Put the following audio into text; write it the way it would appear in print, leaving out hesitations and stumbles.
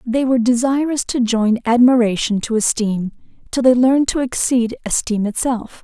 They were desirous to join admiration to esteem, till they learned to exceed esteem itself.